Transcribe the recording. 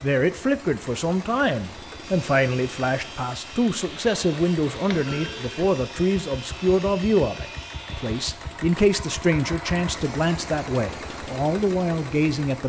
There it flickered for some time, and finally flashed past 2 successive windows underneath before the trees obscured our view of it, placed in case the stranger chanced to glance that way, all the while gazing at the